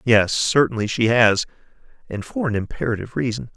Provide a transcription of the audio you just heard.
Yes, certainly she has, and for an imperative reason.